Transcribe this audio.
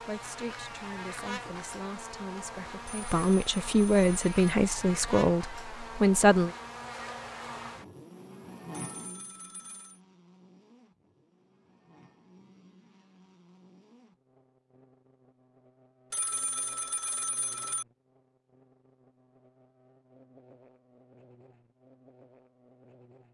Both stooped to try and decipher this last tiny scrap of paper on which a few words had been hastily scrawled, when suddenly...